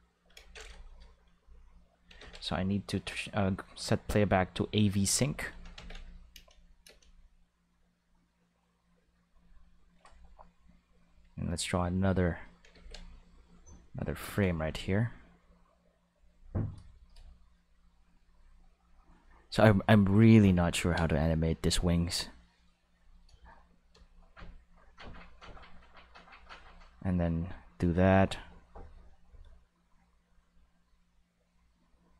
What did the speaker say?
So I need to set playback to AV sync. And let's draw another frame right here. So I'm really not sure how to animate these wings. And then do that.